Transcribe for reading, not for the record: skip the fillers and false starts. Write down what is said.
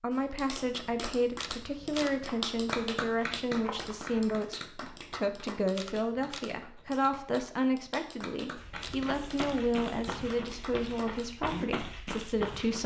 On my passage, I paid particular attention to the direction which the steamboats took to go to Philadelphia. Cut off thus unexpectedly, he left no will as to the disposal of his property. It consisted of 2